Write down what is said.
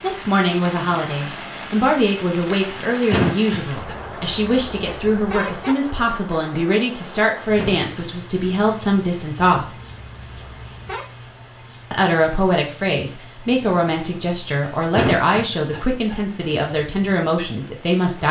Next morning was a holiday, and Barbier was awake earlier than usual, as she wished to get through her work as soon as possible and be ready to start for a dance which was to be held some distance off. Utter a poetic phrase, make a romantic gesture, or let their eyes show the quick intensity of their tender emotions if they must die.